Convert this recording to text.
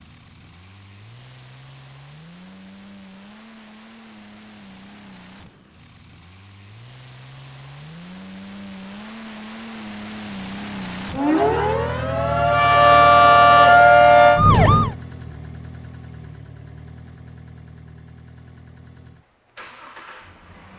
(no speech)